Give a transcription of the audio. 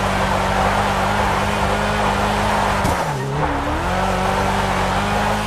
(no speech)